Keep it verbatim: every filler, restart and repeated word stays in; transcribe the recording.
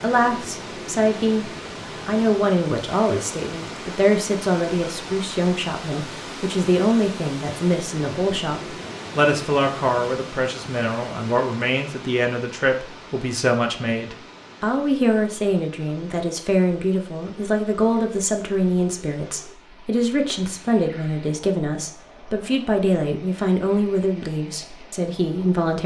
Alas, sighed he, I know one in which all is stately, but there sits already a spruce young shopman, which is the only thing that's amiss in the whole shop. Let us fill our car with a precious mineral, and what remains at the end of the trip will be so much made. All we hear her say in a dream that is fair and beautiful is like the gold of the subterranean spirits. It is rich and splendid when it is given us, but viewed by daylight we find only withered leaves, said he involuntarily.